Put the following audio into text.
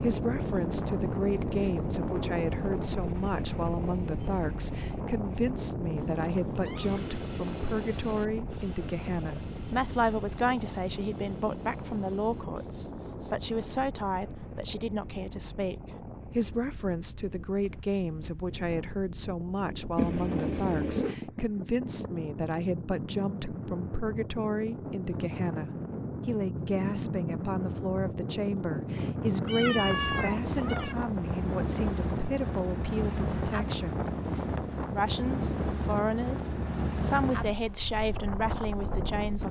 His reference to the great games of which I had heard so much while among the Tharks convinced me that I had but jumped from purgatory into Gehenna. Maslova was going to say she had been brought back from the law courts, but she was so tired that she did not care to speak. His reference to the great games of which I had heard so much while among the Tharks convinced me that I had but jumped from purgatory into Gehenna. He lay gasping upon the floor of the chamber, his great eyes fastened upon me in what seemed a pitiful appeal for protection. Russians, foreigners, some with their heads shaved and rattling with the chains